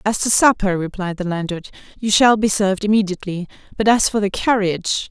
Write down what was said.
"As to supper," replied the landlord, "you shall be served immediately, but as for the carriage—"